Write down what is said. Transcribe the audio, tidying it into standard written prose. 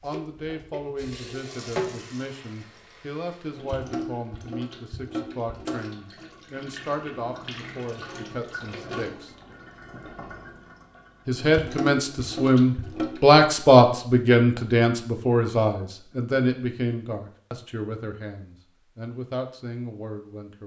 On the day following the visit of the mission, he left his wife at home to meet the 6 o'clock train, then started off to the forest to cut some sticks. His head commenced to swim, black spots began to dance before his eyes, and then it became dark. She with her hands, and without saying a word went her